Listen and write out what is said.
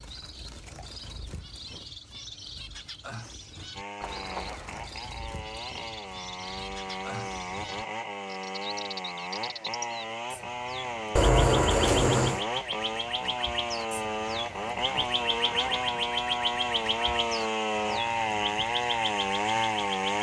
(no speech)